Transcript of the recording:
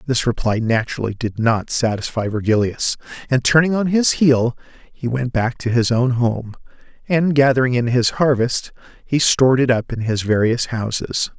This reply naturally did not satisfy Virgilius, and turning on his heel, he went back to his own home, and gathering in his harvest, he stored it up in his various houses.